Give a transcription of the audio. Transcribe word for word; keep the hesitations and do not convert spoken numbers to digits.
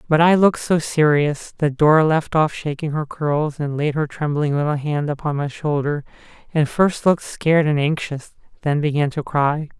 But I looked so serious that Dora left off shaking her curls and laid her trembling little hand upon my shoulder, and first looked scared and anxious, then began to cry.